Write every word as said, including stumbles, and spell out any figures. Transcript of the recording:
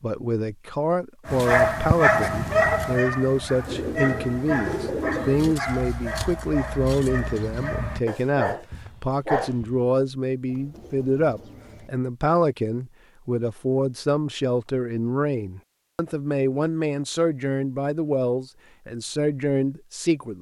But with a cart or a palanquin, there is no such inconvenience. Things may be quickly thrown into them or taken out. Pockets and drawers may be fitted up, and the palanquin would afford some shelter in rain. On the month of May, one man sojourned by the wells and sojourned secretly.